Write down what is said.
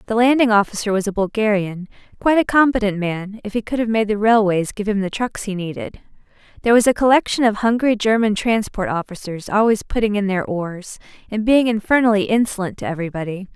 The landing officer was a Bulgarian, quite a competent man if he could have made the railways give him the trucks he needed. There was a collection of hungry German transport officers always putting in their oars and being infernally insolent to everybody,